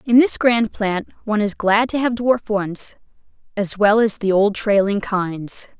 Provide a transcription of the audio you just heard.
In this grand plant, one is glad to have dwarf ones, as well as the old trailing kinds.